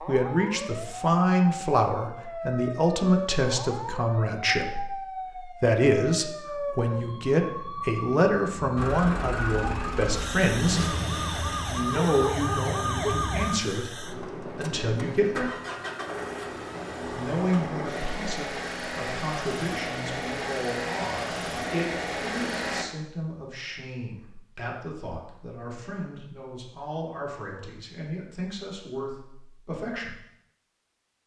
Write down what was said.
We had reached the fine flower and the ultimate test of comradeship. That is, when you get a letter from one of your best friends, you know you don't need to answer it until you get there. Knowing what a piece of contradictions we all are, it is a symptom of shame at the thought that our friend knows all our frailties and yet thinks us worth affection.